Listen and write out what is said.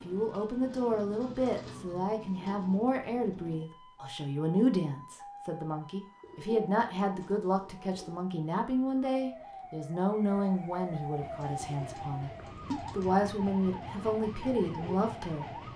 If you will open the door a little bit so that I can have more air to breathe, I'll show you a new dance, said the monkey. If he had not had the good luck to catch the monkey napping one day, there's no knowing when he would have caught his hands upon it. The wise woman would have only pitied and loved her,